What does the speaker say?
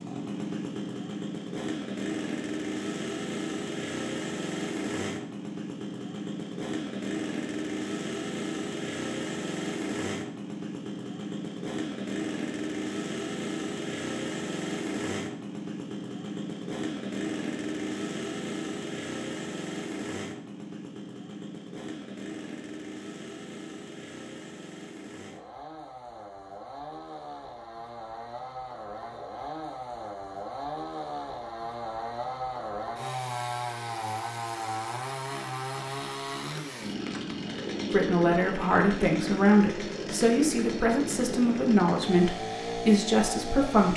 Written a letter of hearty thanks around it, so you see the present system of acknowledgement is just as perfunctory